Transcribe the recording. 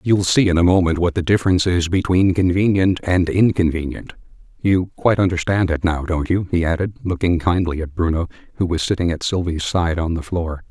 You'll see in a moment what the difference is between convenient and inconvenient. You quite understand it now, don't you?" he added, looking kindly at Bruno, who was sitting at Sylvie's side on the floor.